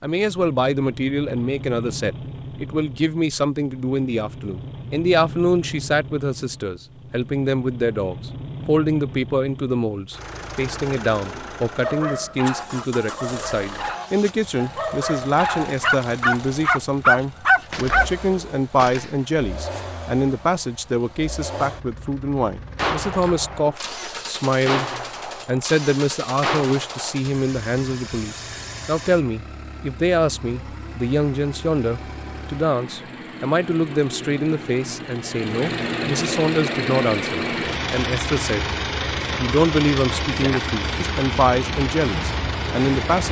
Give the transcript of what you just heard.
I may as well buy the material and make another set. It will give me something to do in the afternoon. In the afternoon, she sat with her sisters, helping them with their dogs, folding the paper into the molds, pasting it down, or cutting the skins into the requisite size. In the kitchen, Mrs. Latch and Esther had been busy for some time with chickens and pies and jellies, and in the passage there were cases packed with fruit and wine. Mr. Thomas coughed, smiled, and said that Mr. Arthur wished to see him in the hands of the police. Now tell me, if they ask me, the young gents yonder, to dance, am I to look them straight in the face and say no? Mrs. Saunders did not answer, and Esther said, you don't believe I'm speaking the truth, and pies and jellies, and in the passage